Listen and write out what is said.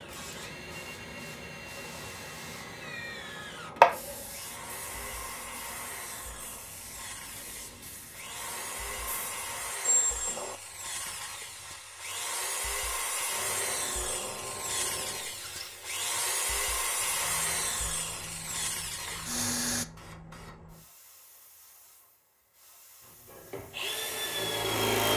(no speech)